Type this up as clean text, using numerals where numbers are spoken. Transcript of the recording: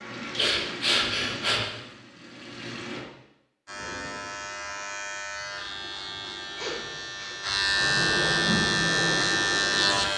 (no speech)